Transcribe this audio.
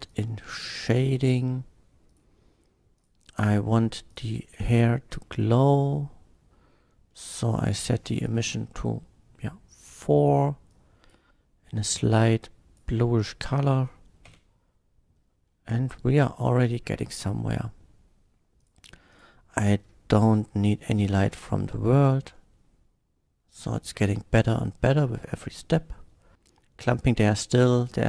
in shading. I want the hair to glow, so I set the emission to 4 in a slight bluish color, and we are already getting somewhere. I don't need any light from the world, so it's getting better and better with every step. Clumping there still,